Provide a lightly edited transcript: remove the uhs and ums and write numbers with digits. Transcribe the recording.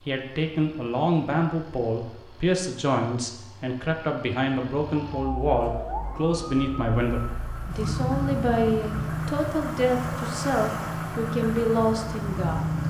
He had taken a long bamboo pole, pierced the joints, and crept up behind a broken old wall close beneath my window. It is only by total death to self we can be lost in God.